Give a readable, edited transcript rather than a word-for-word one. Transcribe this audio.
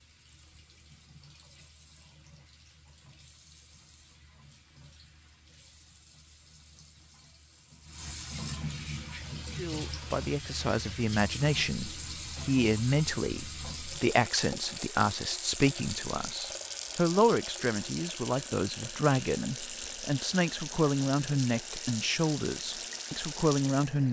By the exercise of the imagination, hear mentally the accents of the artist speaking to us. Her lower extremities were like those of a dragon, and snakes were coiling around her neck and shoulders.